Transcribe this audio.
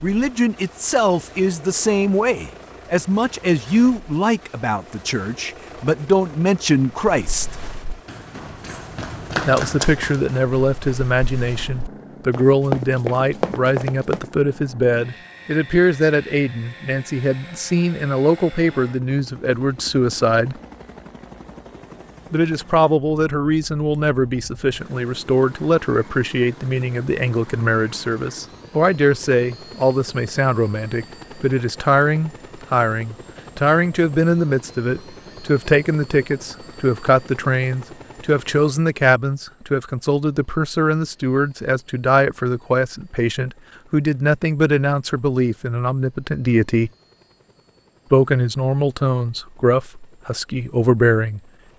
Religion itself is the same way. As much as you like about the church, but don't mention Christ. That was the picture that never left his imagination. The girl in the dim light, rising up at the foot of his bed. It appears that at Aden, Nancy had seen in a local paper the news of Edward's suicide. But it is probable that her reason will never be sufficiently restored to let her appreciate the meaning of the Anglican marriage service. Or I dare say, all this may sound romantic, but it is tiring to have been in the midst of it, to have taken the tickets, to have cut the trains, to have chosen the cabins, to have consulted the purser and the stewards as to diet for the quiescent patient, who did nothing but announce her belief in an omnipotent deity. Spoke in his normal tones, gruff, husky, overbearing.